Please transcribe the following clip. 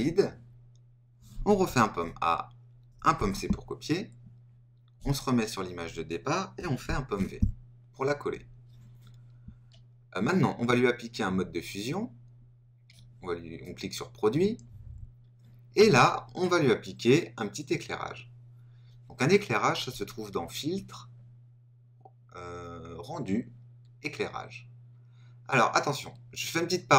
vide. On refait un pomme A, un pomme C pour copier. On se remet sur l'image de départ et on fait un pomme V pour la coller. Maintenant, on va lui appliquer un mode de fusion. On clique sur Produit. Et là, on va lui appliquer un petit éclairage. Donc un éclairage, ça se trouve dans Filtre, Rendu, Éclairage. Alors attention, je fais une petite parenthèse.